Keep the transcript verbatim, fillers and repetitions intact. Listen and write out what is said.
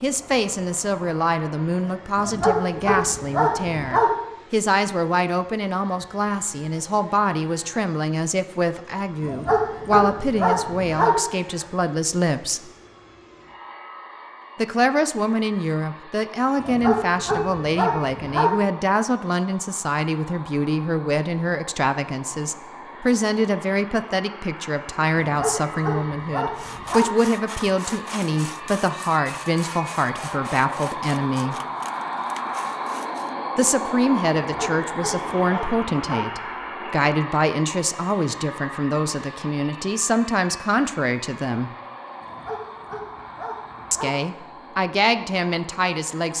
His face in the silvery light of the moon looked positively ghastly with terror. His eyes were wide open and almost glassy, and his whole body was trembling as if with ague, while a piteous wail escaped his bloodless lips. The cleverest woman in Europe, the elegant and fashionable Lady Blakeney, who had dazzled London society with her beauty, her wit, and her extravagances, presented a very pathetic picture of tired-out, suffering womanhood, which would have appealed to any but the hard, vengeful heart of her baffled enemy. The supreme head of the church was a foreign potentate, guided by interests always different from those of the community, sometimes contrary to them. I gagged him and tied his legs